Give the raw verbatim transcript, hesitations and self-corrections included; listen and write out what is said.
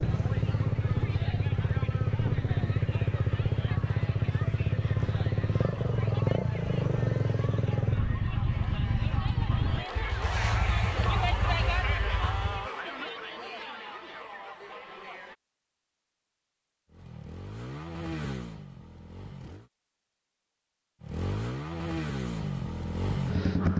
(no speech)